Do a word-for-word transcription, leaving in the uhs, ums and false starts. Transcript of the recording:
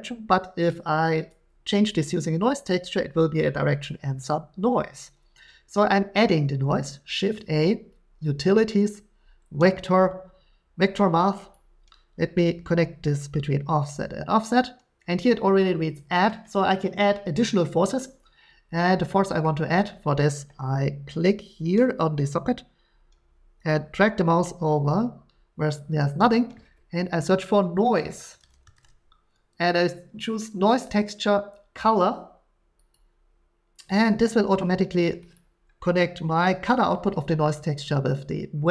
but if I change this using a noise texture, it will be a direction and some noise. So I'm adding the noise, Shift A, Utilities, Vector, Vector Math. Let me connect this between offset and offset. And here it already reads add, so I can add additional forces. And the force I want to add, for this I click here on the socket and drag the mouse over where there's nothing, and I search for noise. And I choose noise texture color, and this will automatically connect my color output of the noise texture with the